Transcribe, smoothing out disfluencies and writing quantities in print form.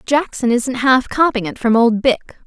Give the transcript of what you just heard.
Jackson isn't half copying it from old Bick.